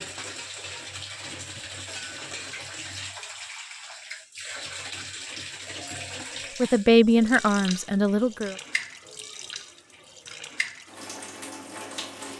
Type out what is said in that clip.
with a baby in her arms and a little girl.